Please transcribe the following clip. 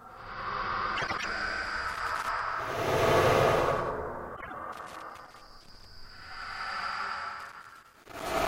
(no speech)